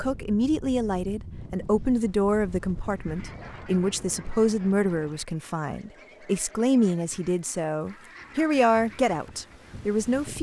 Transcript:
Cook immediately alighted and opened the door of the compartment in which the supposed murderer was confined, exclaiming as he did so, "Here we are, get out." There was no